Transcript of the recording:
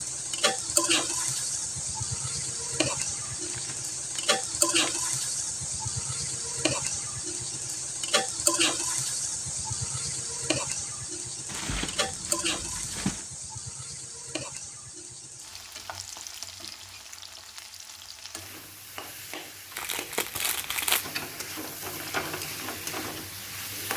(no speech)